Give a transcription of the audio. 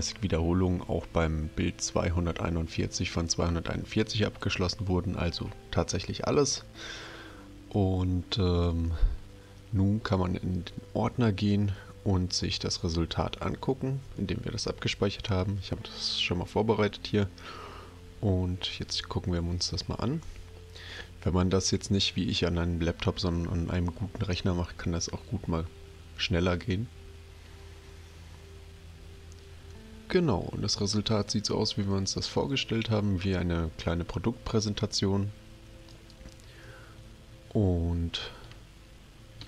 Wiederholungen auch beim Bild 241 von 241 abgeschlossen wurden, also tatsächlich alles. Und nun kann man in den Ordner gehen und sich das Resultat angucken, indem wir das abgespeichert haben. Ich habe das schon mal vorbereitet hier und jetzt gucken wir uns das mal an. Wenn man das jetzt nicht wie ich an einem Laptop, sondern an einem guten Rechner macht, kann das auch gut mal schneller gehen. Genau, und das Resultat sieht so aus, wie wir uns das vorgestellt haben, wie eine kleine Produktpräsentation. Und